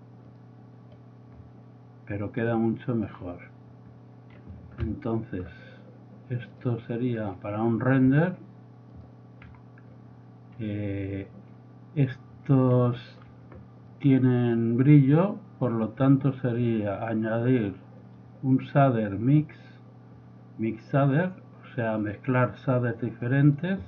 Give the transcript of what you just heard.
pero queda mucho mejor. Entonces esto sería para un render. Estos tienen brillo, por lo tanto sería añadir un shader mix shader, o sea, mezclar shaders diferentes